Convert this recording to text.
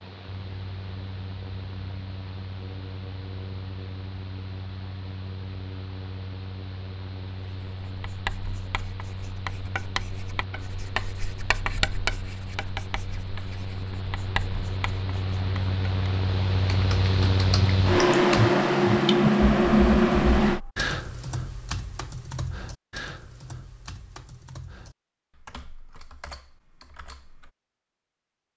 (no speech)